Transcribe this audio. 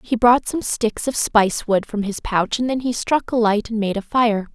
He brought some sticks of spice wood from his pouch, and then he struck a light and made a fire.